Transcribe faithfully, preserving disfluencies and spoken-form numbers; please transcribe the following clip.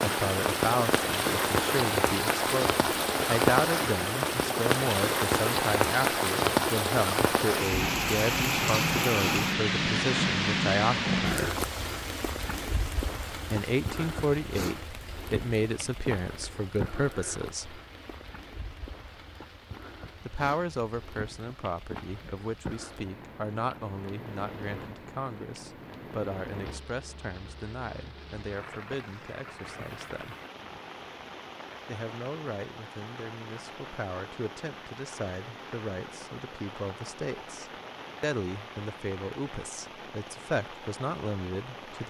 That's probably a fallacy, if the string would be exploded. I doubted then, and still more for some time afterwards, when held to a dread responsibility for the position which I occupied. In eighteen forty-eight, it made its appearance for good purposes. The powers over person and property of which we speak are not only not granted to Congress, but are in express terms denied, and they are forbidden to exercise them. They have no right within their municipal power to attempt to decide the rights of the people of the states. Steadily in the fatal Upas, its effect was not limited to